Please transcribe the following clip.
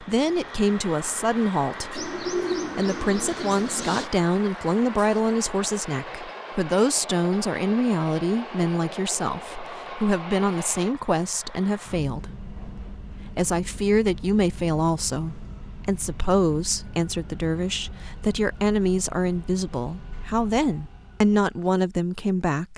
Then it came to a sudden halt, and the prince at once got down and flung the bridle on his horse's neck. For those stones are in reality men like yourself, who have been on the same quest and have failed, as I fear that you may fail also. And suppose, answered the dervish, that your enemies are invisible, how then? And not one of them came back